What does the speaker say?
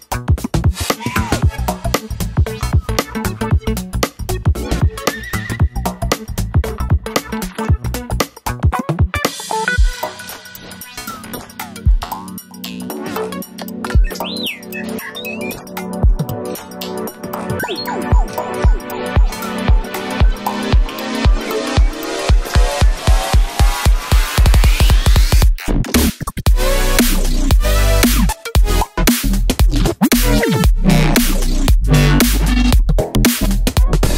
(no speech)